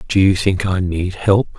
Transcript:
Do you think I need help?